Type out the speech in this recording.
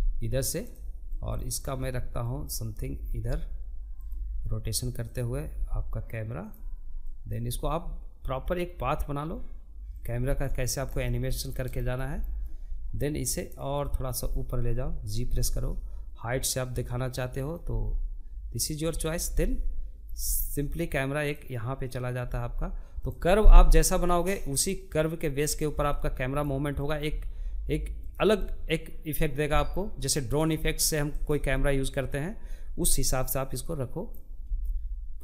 इधर से, और इसका मैं रखता हूँ समथिंग इधर रोटेशन करते हुए आपका कैमरा। देन इसको आप प्रॉपर एक पाथ बना लो कैमरा का, कैसे आपको एनिमेशन करके जाना है। देन इसे और थोड़ा सा ऊपर ले जाओ, जी प्रेस करो। हाइट से आप दिखाना चाहते हो तो this is your choice. Then simply camera एक यहाँ पे चला जाता है आपका। तो कर्व आप जैसा बनाओगे उसी कर्व के बेस के ऊपर आपका कैमरा मूवमेंट होगा, एक अलग एक इफेक्ट देगा आपको। जैसे ड्रोन इफेक्ट से हम कोई कैमरा यूज़ करते हैं उस हिसाब से आप इसको रखो।